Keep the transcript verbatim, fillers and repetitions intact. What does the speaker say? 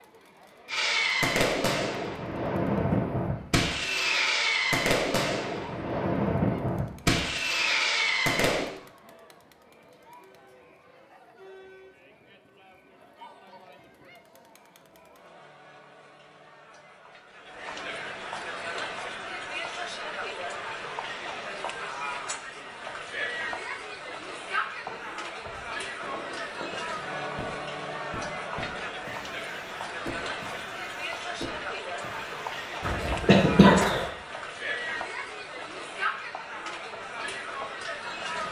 (no speech)